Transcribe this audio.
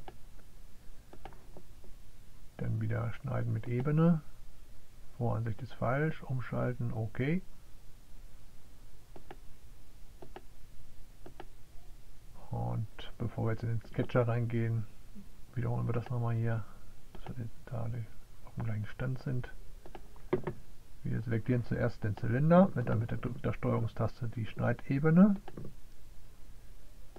Dann wieder schneiden mit Ebene. Voransicht ist falsch. Umschalten. OK. Und bevor wir jetzt in den Sketcher reingehen, wiederholen wir das nochmal hier, dass wir da auf dem gleichen Stand sind. Wir selektieren zuerst den Zylinder, mit der Steuerungstaste die Schneidebene.